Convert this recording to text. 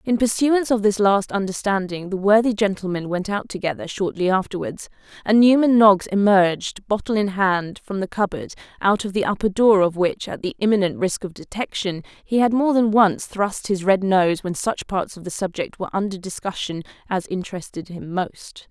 In pursuance of this last understanding, the worthy gentlemen went out together shortly afterwards, and Newman Noggs emerged, bottle in hand, from the cupboard, out of the upper door of which, at the imminent risk of detection, he had more than once thrust his red nose when such parts of the subject were under discussion as interested him most.